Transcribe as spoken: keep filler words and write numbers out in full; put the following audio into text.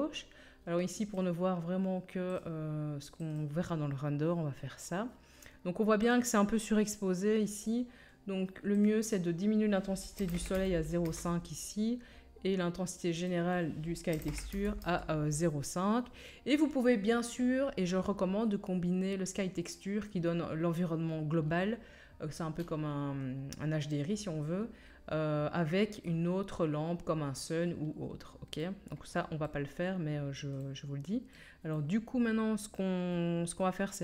gauche. Alors ici, pour ne voir vraiment que euh, ce qu'on verra dans le render, on va faire ça. Donc on voit bien que c'est un peu surexposé ici. Donc le mieux, c'est de diminuer l'intensité du soleil à zéro virgule cinq ici et l'intensité générale du Sky Texture à euh, zéro virgule cinq. Et vous pouvez bien sûr, et je recommande, de combiner le Sky Texture qui donne l'environnement global, euh, c'est un peu comme un, un H D R I si on veut, euh, avec une autre lampe comme un Sun ou autre. Okay, donc ça, on ne va pas le faire, mais euh, je, je vous le dis. Alors du coup, maintenant, ce qu'on ce qu'on va faire, c'est